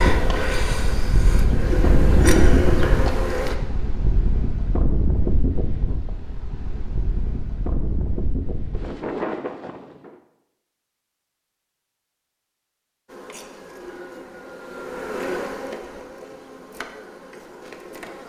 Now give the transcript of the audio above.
(no speech)